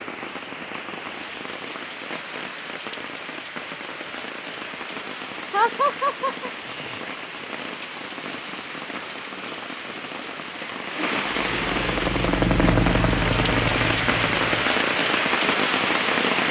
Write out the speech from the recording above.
(no speech)